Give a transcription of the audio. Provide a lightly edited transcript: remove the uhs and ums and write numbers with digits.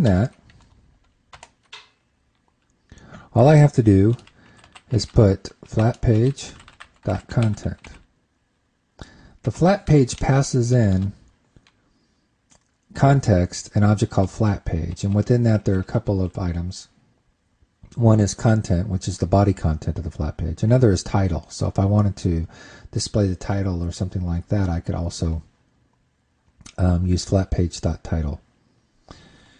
that. All I have to do is put flatpage.content. The flat page passes in context, an object called flat page, and within that there are a couple of items. One is content, which is the body content of the flat page. Another is title. So if I wanted to display the title or something like that, I could also use flatpage.title.